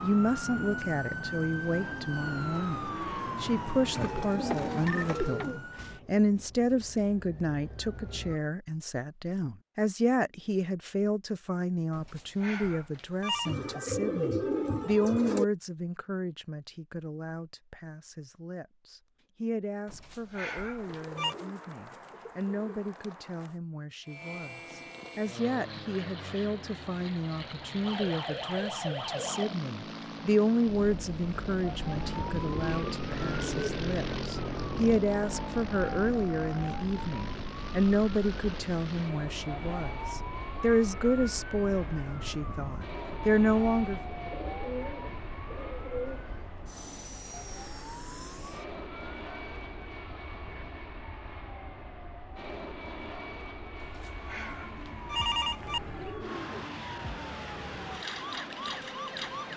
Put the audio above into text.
You mustn't look at it till you wake tomorrow morning. She pushed the parcel under the pillow, and instead of saying goodnight, took a chair and sat down. As yet, he had failed to find the opportunity of addressing to Sydney the only words of encouragement he could allow to pass his lips. He had asked for her earlier in the evening, and nobody could tell him where she was. As yet, he had failed to find the opportunity of addressing to Sydney the only words of encouragement he could allow to pass his lips. He had asked for her earlier in the evening, and nobody could tell him where she was. They're as good as spoiled now, she thought. They're no longer...